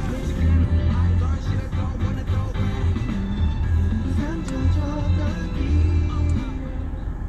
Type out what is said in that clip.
(no speech)